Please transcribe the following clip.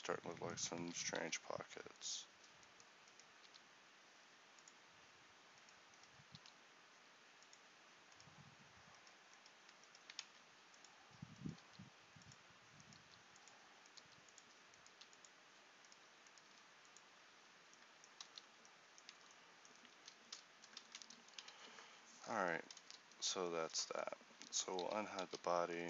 Starting to look like some strange pockets. Alright, so that's that. So we'll unhide the body.